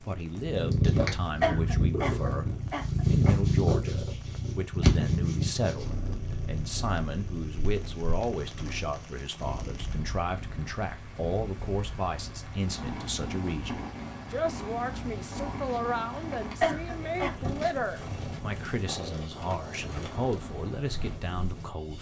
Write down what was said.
but he lived at the time which we refer in Middle Georgia, which was then newly settled, and Simon, whose wits were always too sharp for his father's, contrived to contract all the coarse vices incident to such a region. Just watch me circle around and see me glitter. My criticism is harsh and uncalled for. Let us get down to cold